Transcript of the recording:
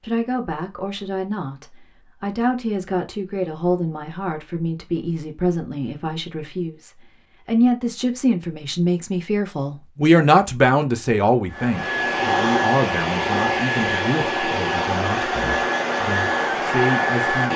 Should I go back, or should I not? I doubt he has got too great a hold in my heart for me to be easy presently if I should refuse. And yet this gypsy information makes me fearful. We are not bound to say all we think. We are bound not even to do it. If we do not, then say as he